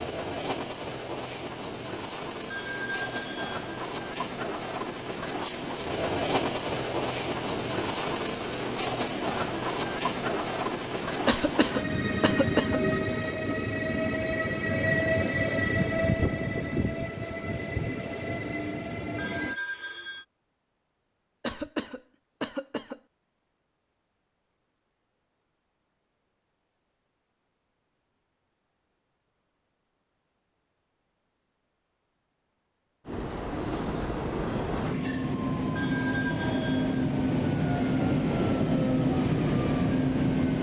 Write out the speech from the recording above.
(no speech)